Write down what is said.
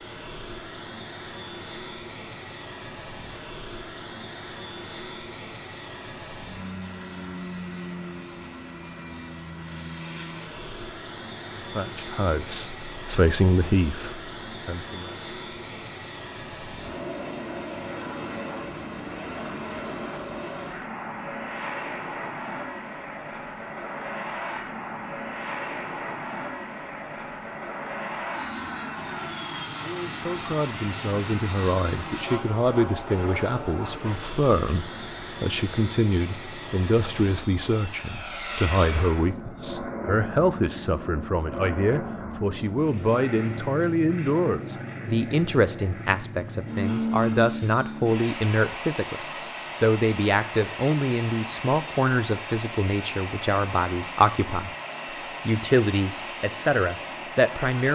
Thatched house facing the heath and the mountain. Tears so crowded themselves into her eyes that she could hardly distinguish apples from fern as she continued industriously searching to hide her weakness. Her health is suffering from it, I hear, for she will bide entirely indoors. The interesting aspects of things are thus not wholly inert physically, though they be active only in these small corners of physical nature which our bodies occupy. Utility, etc., that primarily